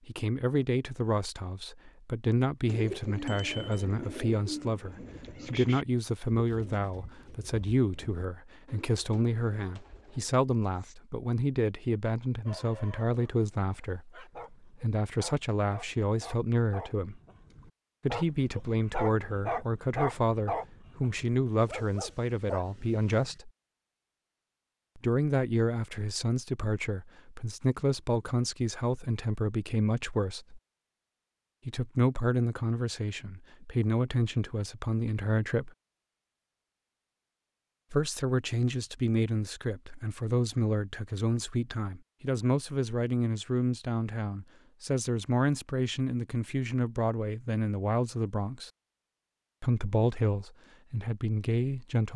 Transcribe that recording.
He came every day to the Rostovs, but did not behave to Natasha as an affianced lover. He did not use the familiar thou, but said you to her, and kissed only her hand. He seldom laughed, but when he did, he abandoned himself entirely to his laughter, and after such a laugh she always felt nearer to him. Could he be to blame toward her, or could her father, whom she knew loved her in spite of it all, be unjust? During that year after his son's departure, Prince Nicholas Bolkonsky's health and temper became much worse. He took no part in the conversation, paid no attention to us upon the entire trip. First there were changes to be made in the script, and for those Millard took his own sweet time. He does most of his writing in his rooms downtown, says there's more inspiration in the confusion of Broadway than in the wilds of the Bronx. Come to Bald Hills, and had been gay, gentle,